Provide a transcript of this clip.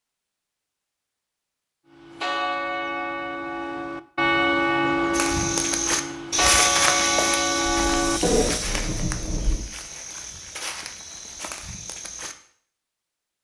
(no speech)